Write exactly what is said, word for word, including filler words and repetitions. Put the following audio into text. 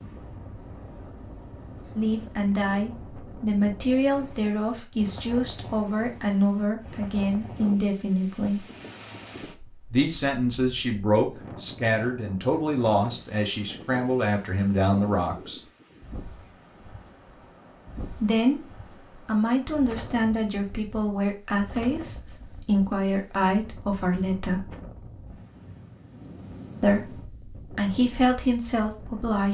live and die, the material thereof is used over and over again indefinitely. These sentences she broke, scattered, and totally lost as she scrambled after him down the rocks. Then, am I to understand that your people were atheists? Inquired I of Arletta. And he felt himself obliged